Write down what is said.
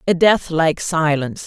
A death-like silence.